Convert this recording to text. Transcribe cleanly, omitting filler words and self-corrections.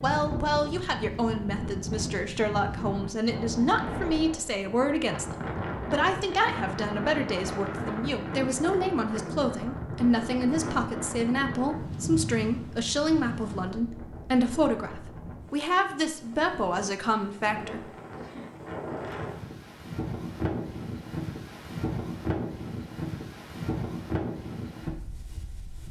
Well, you have your own methods, Mr. Sherlock Holmes, and it is not for me to say a word against them. But I think I have done a better day's work than you. There was no name on his clothing, and nothing in his pockets save an apple, some string, a shilling map of London, and a photograph. We have this Beppo as a common factor.